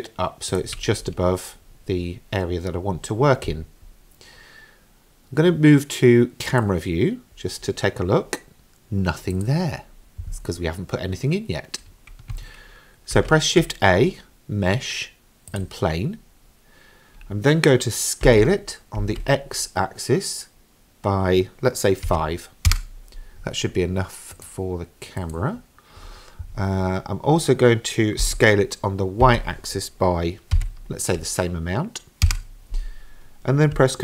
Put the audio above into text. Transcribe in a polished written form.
up so it's just above the area that I want to work in. I'm going to move to camera view just to take a look. Nothing there. It's because we haven't put anything in yet. So press Shift A, Mesh and Plane. I'm then going to scale it on the X axis by, let's say, 5. That should be enough for the camera. I'm also going to scale it on the Y axis by, let's say, the same amount. And then press